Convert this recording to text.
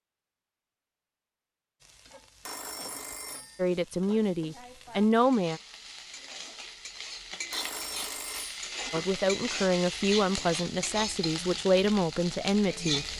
its immunity, and no man without incurring a few unpleasant necessities which laid him open to enmity.